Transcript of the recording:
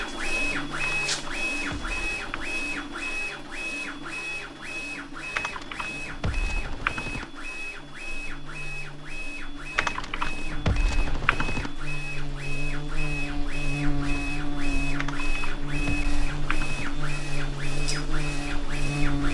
(no speech)